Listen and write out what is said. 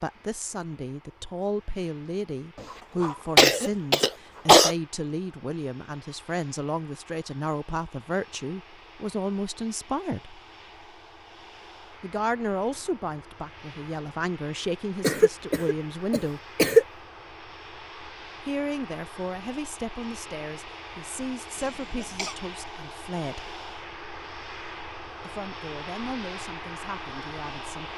But this Sunday, the tall, pale lady, who, for her sins, essayed to lead William and his friends along the straight and narrow path of virtue, was almost inspired. The gardener also bounced back with a yell of anger, shaking his fist at William's window. Hearing, therefore, a heavy step on the stairs, he seized several pieces of toast and fled. The front door, then they'll know something's happened, he added